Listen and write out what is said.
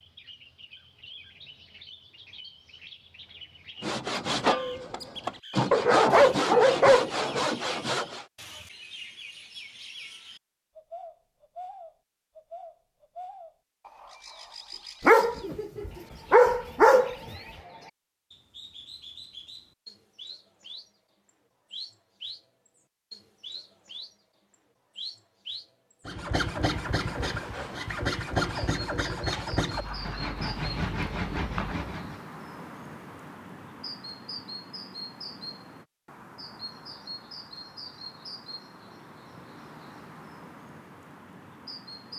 (no speech)